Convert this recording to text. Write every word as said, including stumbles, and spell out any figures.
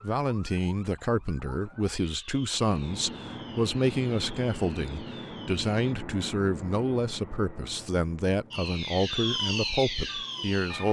Valentin the carpenter, with his two sons, was making a scaffolding designed to serve no less a purpose than that of an altar and a pulpit. Years old.